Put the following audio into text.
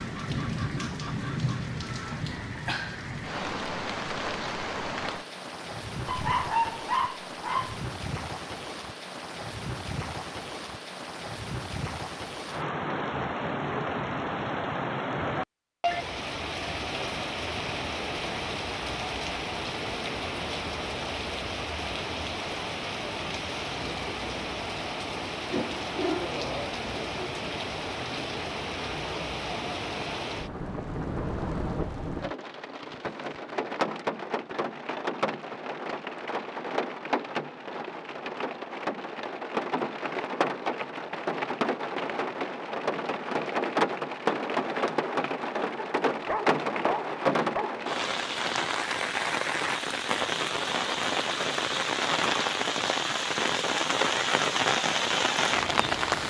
(no speech)